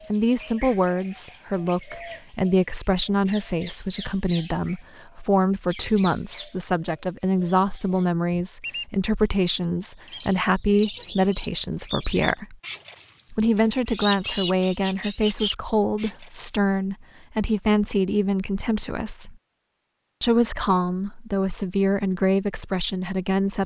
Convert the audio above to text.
And these simple words, her look, and the expression on her face which accompanied them, formed for 2 months the subject of inexhaustible memories, interpretations, and happy meditations for Pierre. When he ventured to glance her way again, her face was cold, stern, and he fancied even contemptuous. She was calm, though a severe and grave expression had again set